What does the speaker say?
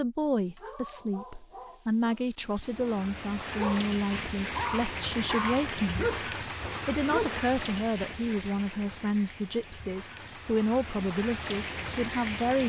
the boy asleep, and Maggie trotted along faster and more lightly, lest she should wake him. It did not occur to her that he was one of her friends the gypsies, who in all probability would have very